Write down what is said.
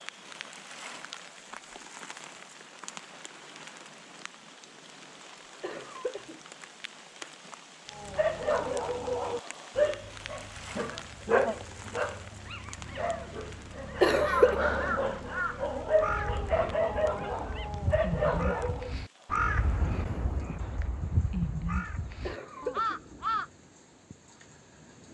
(no speech)